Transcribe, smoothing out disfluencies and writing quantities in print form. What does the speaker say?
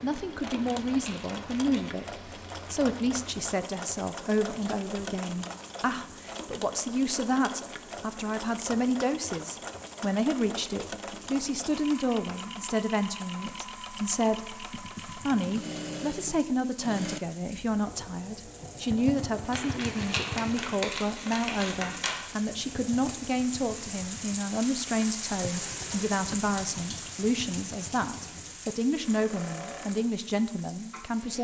Nothing could be more reasonable than Ludovic. So at least she said to herself over and over again. Ah, but what's the use of that, after I've had so many doses? When they had reached it, Lucy stood in the doorway instead of entering it, and said, "Annie, let us take another turn together if you're not tired." She knew that her pleasant evenings at Framley Court were now over, and that she could not again talk to him in an unrestrained tone and without embarrassment. Lucians as that English noblemen and English gentlemen can preserve.